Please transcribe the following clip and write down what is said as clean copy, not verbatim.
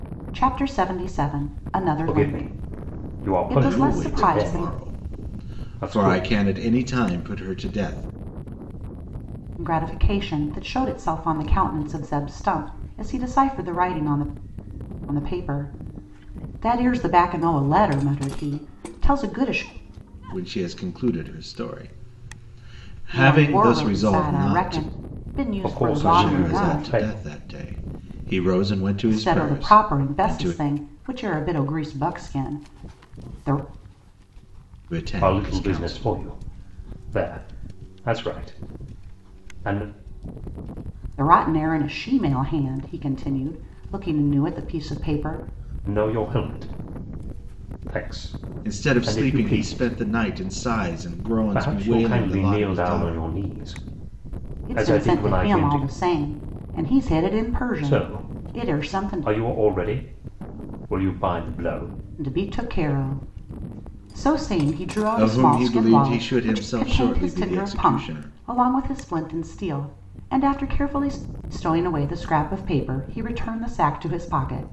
Chapter 77, Another Landing. You are it was less surprising. For I can at any time put her to death. Gratification that showed itself on the countenance of Zeb Stump as he deciphered the writing on the paper. "That here's the backing o' a letter," muttered he. "Tells a goodish..." When she has concluded her story. Having thus resolved not to put Scheherazade to death that day, he rose and went to his prayers. Instead of the proper and bestest thing, which are a bit o' greased buckskin. Our little business for you. There. That's right. And the rotten air in a she-male hand, he continued, looking anew at the piece of paper. Know your helmet. Thanks. Instead of sleeping, he spent the night in sighs and groans, perhaps you'll kindly kneel down on your knees. It's been sent to him all the same, and he's headed in Persian. So, it is something. Are you all ready? Will you bide the blow? To be took care of. So saying, he drew out a small skin wallet, which contained his tinder of punk, along with his flint and steel, and after carefully stowing away the scrap of paper, he returned the sack to his pocket.